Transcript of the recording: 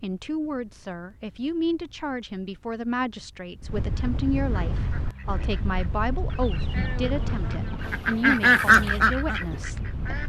In 2 words, sir, if you mean to charge him before the magistrates with attempting your life, I'll take my Bible oath you did attempt it, and you may call me as your witness.